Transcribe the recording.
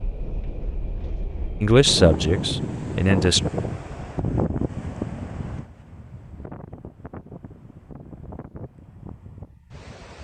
English subjects and industry.